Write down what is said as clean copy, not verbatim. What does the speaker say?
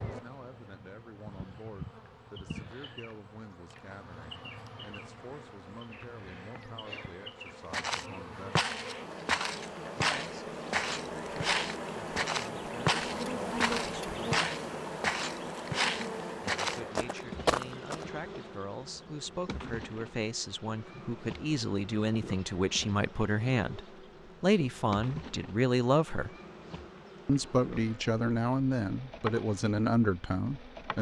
It's now evident to everyone on board that a severe gale of wind was gathering, and its force was momentarily more powerfully exercised upon the vessel. Good-natured, plain, unattractive girls who spoke of her to her face as one who could easily do anything to which she might put her hand. Lady Fawn did really love her. We spoke to each other now and then, but it was in an undertone.